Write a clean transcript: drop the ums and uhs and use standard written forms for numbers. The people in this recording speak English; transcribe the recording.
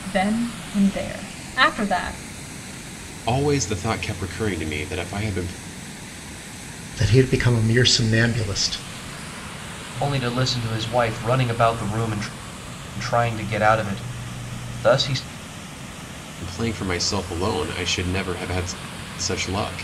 then and there. After that. Always the thought kept recurring to me that if I had been... that he had become a mere somnambulist. Only to listen to his wife running about the room and trying to get out of it. Thus he's... playing for myself alone, I should never have had such luck.